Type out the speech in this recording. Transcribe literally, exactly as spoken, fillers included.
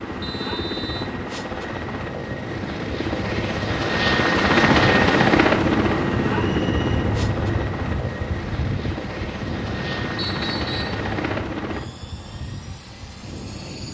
(no speech)